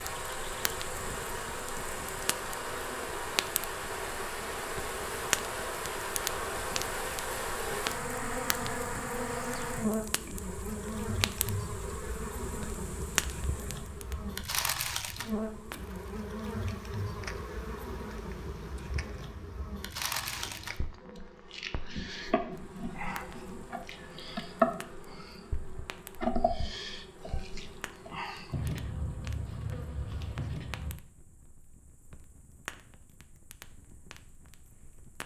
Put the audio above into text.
(no speech)